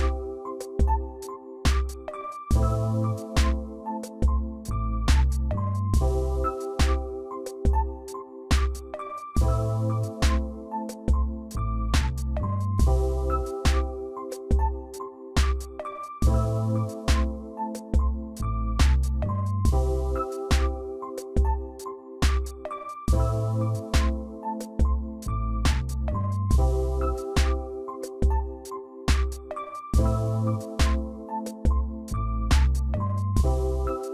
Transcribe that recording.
(no speech)